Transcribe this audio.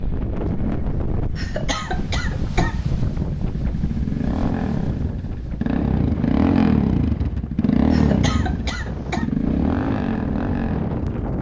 (no speech)